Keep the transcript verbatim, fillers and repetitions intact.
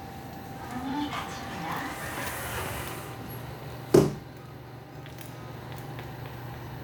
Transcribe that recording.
(no speech)